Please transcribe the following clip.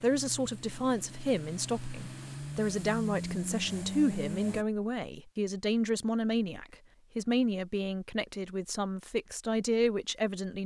There is a sort of defiance of him in stopping. There is a downright concession to him in going away. He is a dangerous monomaniac, his mania being connected with some fixed idea which evidently